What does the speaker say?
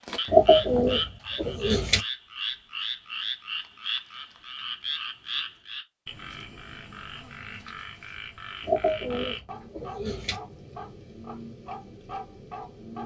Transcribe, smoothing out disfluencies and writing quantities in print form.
(no speech)